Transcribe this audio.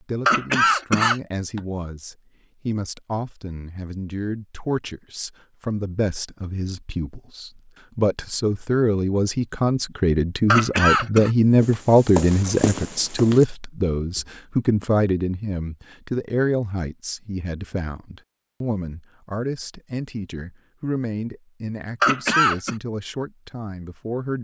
Delicately strung as he was, he must often have endured tortures from the best of his pupils. But so thoroughly was he consecrated to his art that he never faltered in his efforts to lift those who confided in him to the aerial heights he had found. A woman, artist and teacher, who remained in active service until a short time before her